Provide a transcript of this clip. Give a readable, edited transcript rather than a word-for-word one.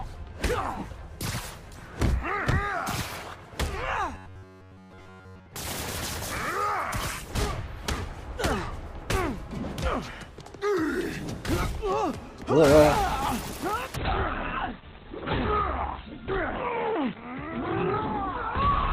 (no speech)